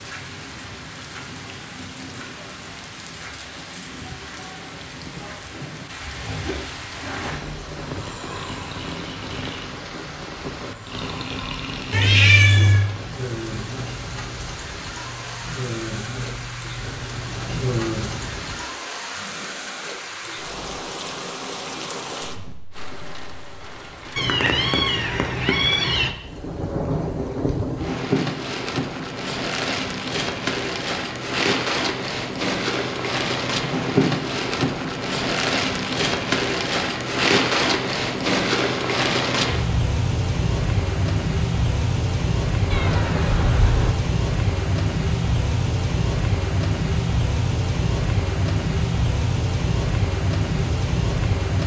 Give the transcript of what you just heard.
(no speech)